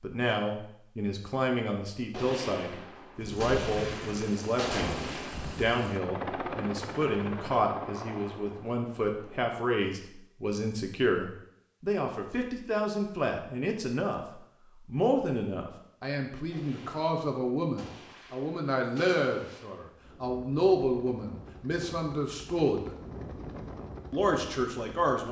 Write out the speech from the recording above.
But now, in his climbing on the steep hillside, his rifle was in his left hand, downhill, and his footing, caught as he was with one foot half raised, was insecure. "They offer $50,000 flat, and it's enough. More than enough." "I am pleading the cause of a woman I love, sir. A noble woman, misunderstood." "Large church like ours